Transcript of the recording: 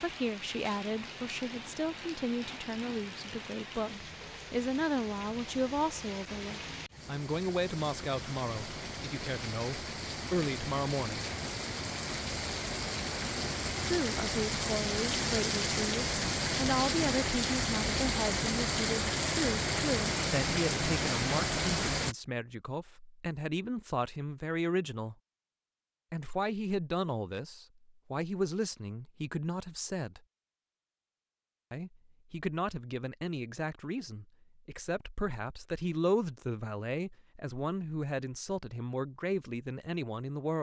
But here, she added, for she had still continued to turn the leaves of the great book, is another law which you have also overlooked. I am going away to Moscow tomorrow, if you care to know, early tomorrow morning. True, agreed Corey, greatly pleased, and all the other teachers nodded their heads and repeated, true, true. That he had taken a marked interest in Smerdjakov, and had even thought him very original. And why he had done all this, why he was listening, he could not have said. He could not have given any exact reason, except perhaps that he loathed the valet as one who had insulted him more gravely than anyone in the world.